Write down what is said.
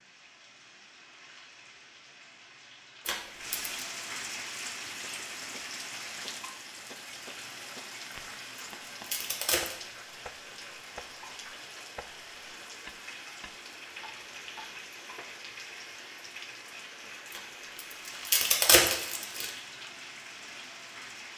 (no speech)